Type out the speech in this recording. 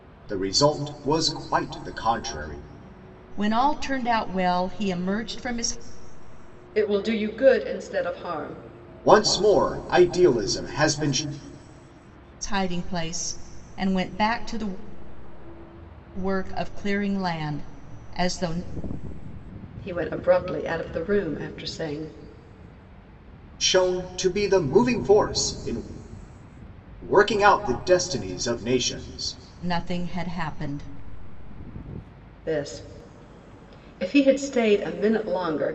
The result was quite the contrary. When all turned out well, he emerged from his... It will do you good instead of harm. Once more, idealism has been... hiding place, and went back to the work of clearing land, as though... He went abruptly out of the room after saying... shown to be the moving force in working out the destinies of nations. Nothing had happened. This. If he had stayed a minute longer,